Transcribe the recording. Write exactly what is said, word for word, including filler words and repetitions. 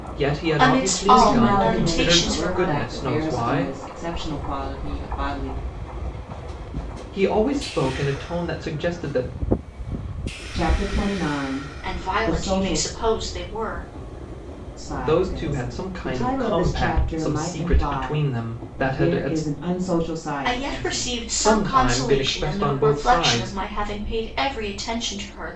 Yet he had obviously begun to consider for goodness knows why. Exceptional quality, quality. He always spoke in a tone that suggested that. Chapter twenty-nine. And violent you suppose they were. Those two had some kind of compact, some secret between them that had at an unsocial side. I yet received some consolation in the reflection of my having paid every attention to her